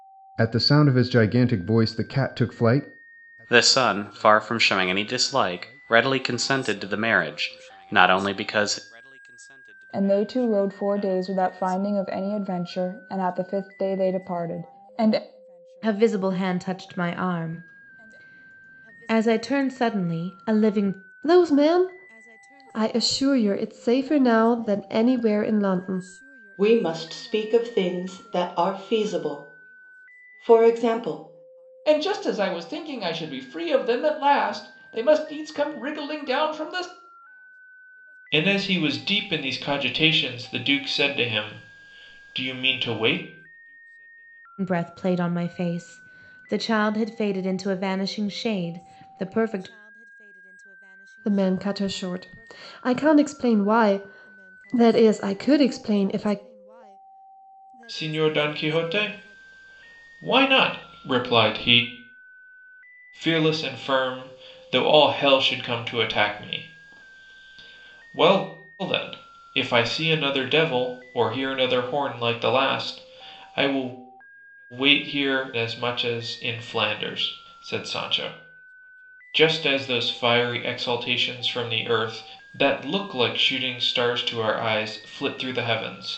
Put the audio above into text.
At the sound of his gigantic voice the cat took flight. The son, far from showing any dislike, readily consented to the marriage, not only because... And they two rode 4 days without finding of any adventure, and at the 5th day they departed, and... A visible hand touched my arm. As I turned suddenly, a living... Those men? I assure you it's safer now than anywhere in London. We must speak of things that are feasible. For example... And just as I was thinking I should be free of them at last, they must needs come wriggling down from the... And as he was deep in these cogitations, the Duke said to him, "Do you mean to wait?" Breath played on my face. The child had faded into a vanishing shade, the perfect... The man cut her short. I can't explain why. That is, I could explain if I... Señor Don Quixote? Why not? Replied he, fearless and firm, though all hell should come to attack me. Well then, if I see another devil, or hear another horn like the last, I will wait here as much as in Flanders, said Sancho. Just as those fiery exhalations from the earth that look like shooting stars to our eyes flit through the heavens,